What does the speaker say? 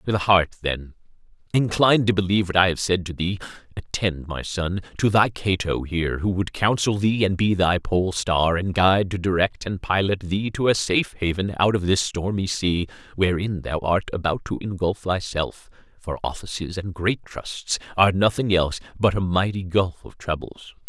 With a heart, then, inclined to believe what I have said to thee, attend, my son, to thy Cato here, who would counsel thee and be thy pole star and guide to direct and pilot thee to a safe haven out of this stormy sea, wherein thou art about to engulf thyself. For offices and great trusts are nothing else but a mighty gulf of troubles.